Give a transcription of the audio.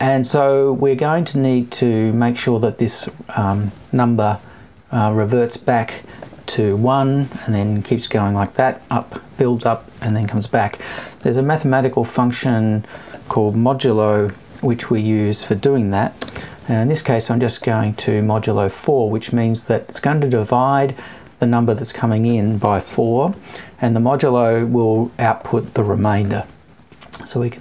And so we're going to need to make sure that this number reverts back to 1 and then keeps going like that, up, builds up, and then comes back. There's a mathematical function called modulo which we use for doing that. And in this case I'm just going to modulo 4, which means that it's going to divide the number that's coming in by 4, and the modulo will output the remainder. So we can